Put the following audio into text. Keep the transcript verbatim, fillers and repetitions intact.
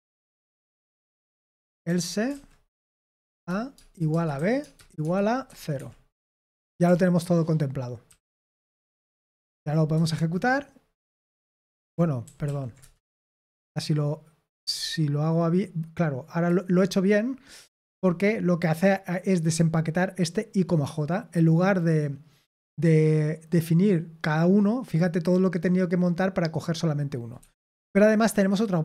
else A igual a B igual a cero. Ya lo tenemos todo contemplado. Ya lo podemos ejecutar. Bueno, perdón. Si lo, si lo hago bien, claro, ahora lo, lo he hecho bien porque lo que hace es desempaquetar este i, j en lugar de, de definir cada uno. Fíjate todo lo que he tenido que montar para coger solamente uno. Pero además tenemos otra